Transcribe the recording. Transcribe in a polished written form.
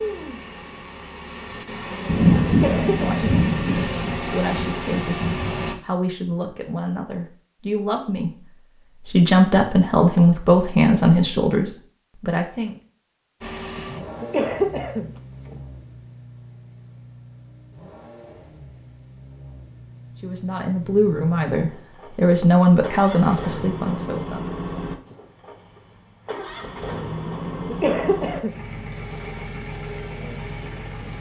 I'm just watching what would actually say to him, how we should look at one another. Do you love me? She jumped up and held him with both hands on his shoulders. But I think... She was not in the blue room either. There was no one but Kalganov asleep on the sofa.